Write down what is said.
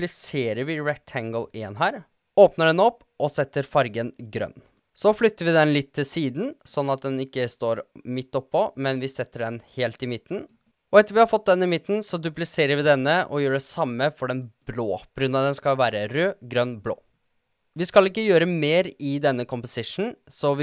Appliserer vi Rectangle 1 her, åpner den opp og setter fargen grønn. Så flytter vi den litt til siden, sånn at den ikke står midt oppå, men vi setter den helt i midten. Og etter vi har fått den i midten, så dupliserer vi denne og gjør det samme for den blå. På grunn av den skal være rød, grønn, blå. Vi skal ikke gjøre mer i denne composition, så vi